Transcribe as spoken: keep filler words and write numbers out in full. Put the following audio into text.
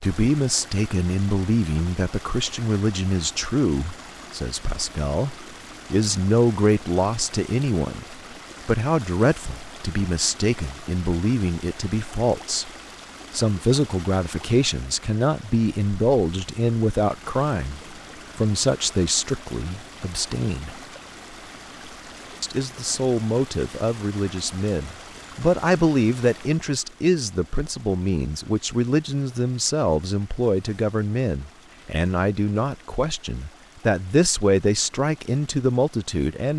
To be mistaken in believing that the Christian religion is true, says Pascal, is no great loss to anyone, but how dreadful to be mistaken in believing it to be false. Some physical gratifications cannot be indulged in without crime. From such they strictly abstain. Interest is the sole motive of religious men, but I believe that interest is the principal means which religions themselves employ to govern men, and I do not question that this way they strike into the multitude and